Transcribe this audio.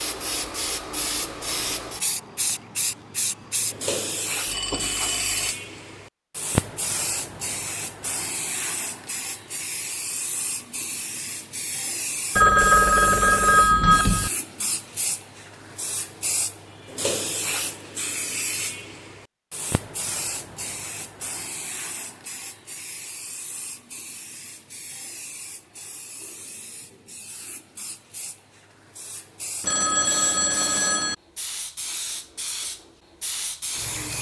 (no speech)